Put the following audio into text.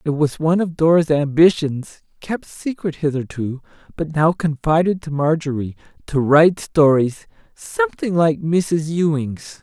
It was one of Dora's ambitions, kept secret hitherto, but now confided to Marjorie, to write stories, something like Mrs. Ewing's.